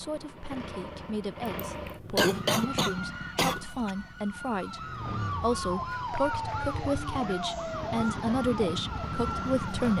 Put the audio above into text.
sort of pancake made of eggs, pork, and mushrooms, chopped fine and fried. Also, pork cooked with cabbage, and another dish cooked with turnip.